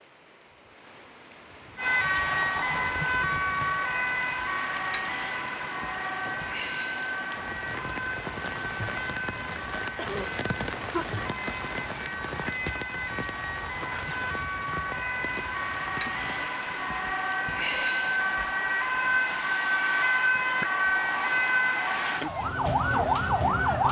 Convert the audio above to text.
(no speech)